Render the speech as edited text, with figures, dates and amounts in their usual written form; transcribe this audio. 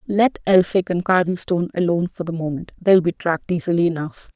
Let Elphick and Cardinal Stone alone for the moment. They'll be tracked easily enough.